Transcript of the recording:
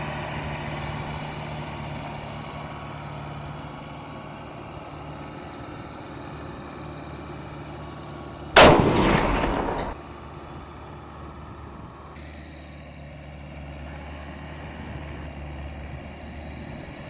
(no speech)